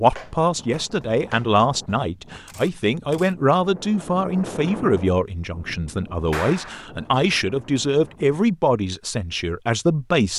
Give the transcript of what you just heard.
what passed yesterday and last night, I think I went rather too far in favour of your injunctions than otherwise, and I should have deserved everybody's censure as the base